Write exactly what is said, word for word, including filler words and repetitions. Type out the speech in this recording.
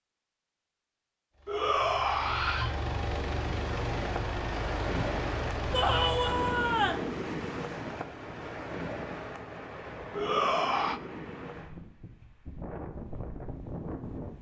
Boa!